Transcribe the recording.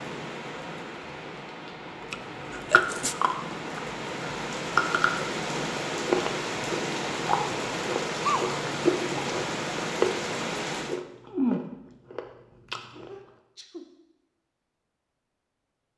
(no speech)